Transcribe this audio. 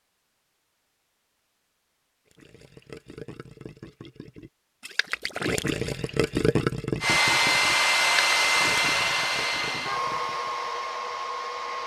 (no speech)